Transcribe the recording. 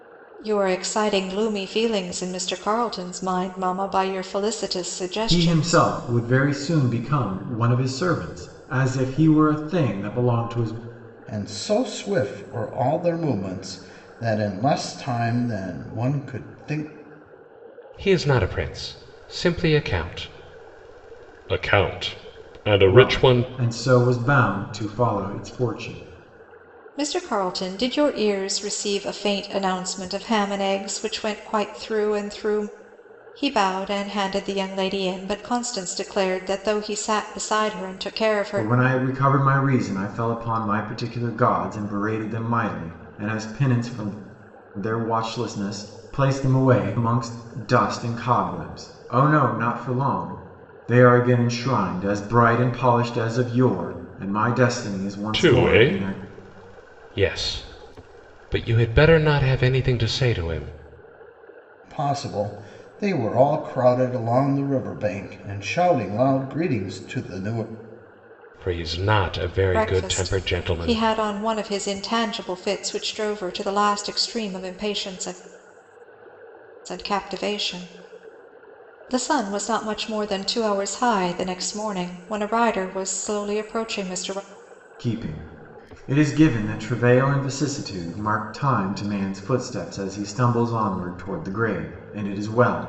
"You are exciting gloomy feelings in Mr. Carleton's mind, mamma, by your felicitous suggestions." "He himself would very soon become one of his servants, as if he were a thing that belonged to his..." And so swift were all their movements that in less time than one could think... "He is not a prince, simply a count." "A count, and a rich one..." And so was bound to follow its fortune. "Mr. Carleton, did your ears receive a faint announcement of ham and eggs, which went quite through and through?" He bowed and handed the young lady in, but Constance declared that though he sat beside her and took care of her... "But when I had recovered my reason, I fell upon my particular gods and berated them mightily, and as penance for their watchlessness, placed them away amongst dust and cobwebs. Oh no, not for long. They are again enshrined, as bright and polished as of yore, and my destiny is once more in their..." "Yes, but you had better not have anything to say to him." Possible. They were all crowded along the river bank and shouting loud greetings to the new... "For he's not a very good-tempered gentleman." He had on one of his intangible fits which drove her to the last extreme of impatience and captivation. The sun was not much more than 2 hours high the next morning, when a rider was slowly approaching Mr. Keeping. It is given that travail and vicissitude mark time to man's footsteps as he stumbles onward toward the grave, and it is well.